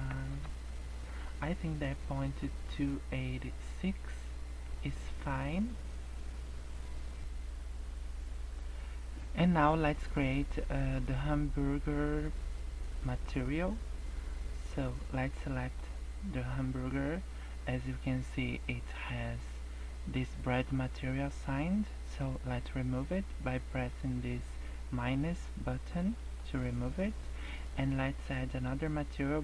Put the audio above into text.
I think that pointed to 86 is fine. And now let's create the hamburger material. So let's select the hamburger. As you can see, it has this bread material assigned, so let's remove it by pressing this minus button to remove it. And let's add another material